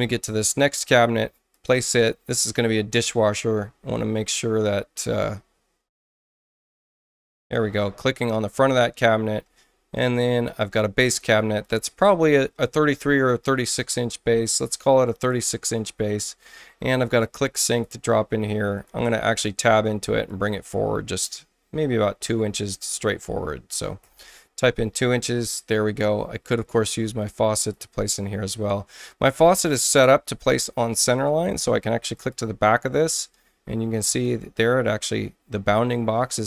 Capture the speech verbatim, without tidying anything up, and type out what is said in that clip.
me get to this next cabinet, place it. This is going to be a dishwasher. I want to make sure that, uh, there we go, clicking on the front of that cabinet. And then I've got a base cabinet that's probably a, a thirty-three or a thirty-six inch base. Let's call it a thirty-six inch base. And I've got a click sink to drop in here. I'm going to actually tab into it and bring it forward just maybe about two inches straight forward. So type in two inches. There we go. I could, of course, use my faucet to place in here as well. My faucet is set up to place on center line, so I can actually click to the back of this. And you can see there it actually, the bounding box is